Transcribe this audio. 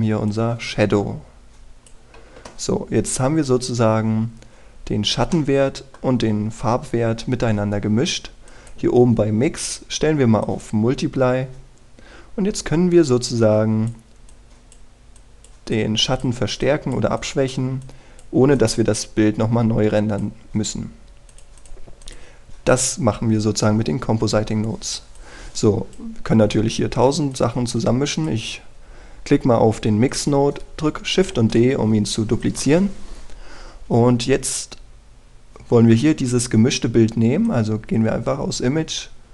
hier unser Shadow. So, jetzt haben wir sozusagen den Schattenwert und den Farbwert miteinander gemischt. Hier oben bei Mix stellen wir mal auf Multiply und jetzt können wir sozusagen den Schatten verstärken oder abschwächen, ohne dass wir das Bild nochmal neu rendern müssen. Das machen wir sozusagen mit den Compositing Nodes. So, wir können natürlich hier 1000 Sachen zusammenmischen. Ich klicke mal auf den Mix Node, drücke Shift und D, um ihn zu duplizieren. Und jetzt wollen wir hier dieses gemischte Bild nehmen, also gehen wir einfach aus Image